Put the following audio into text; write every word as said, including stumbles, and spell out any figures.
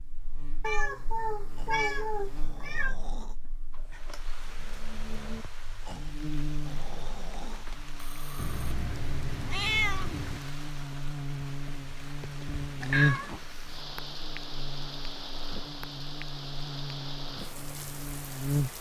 (no speech)